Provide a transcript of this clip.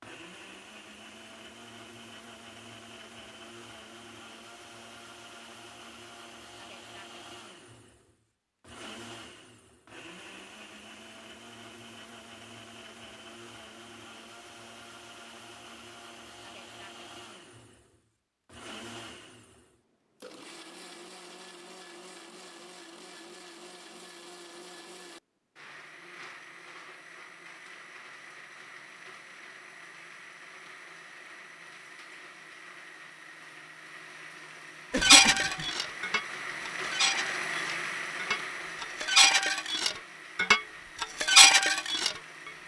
(no speech)